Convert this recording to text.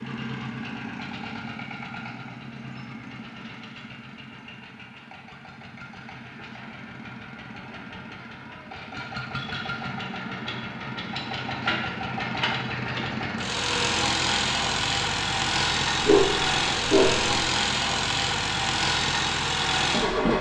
(no speech)